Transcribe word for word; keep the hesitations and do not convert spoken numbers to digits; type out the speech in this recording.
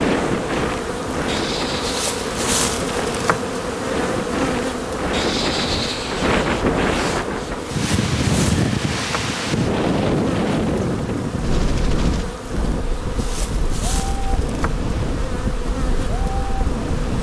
(no speech)